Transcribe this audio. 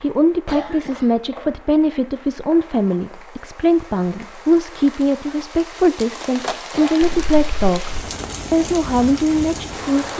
He only practices magic for the benefit of his own family, explained Bungle, who was keeping at a respectful distance from the little black dog. There's no harm in doing magic fools